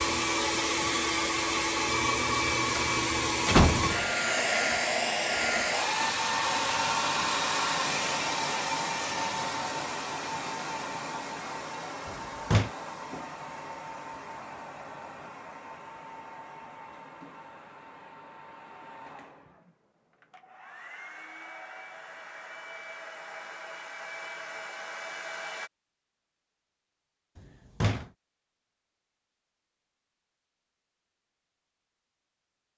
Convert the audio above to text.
(no speech)